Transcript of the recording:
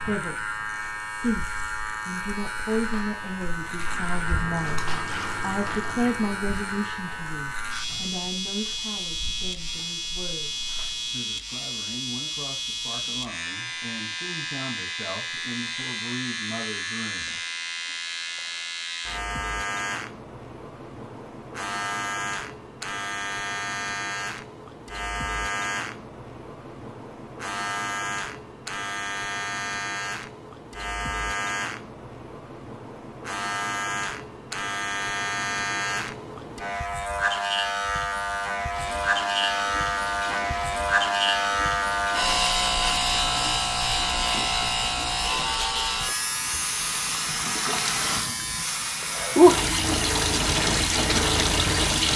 pivot. Cease, and do not poison the air with your sound of mine. I have declared my resolution to you, and I am no coward to bend beneath words. Mrs. Clavering went across the park alone, and soon found herself in the poor bereaved mother's room.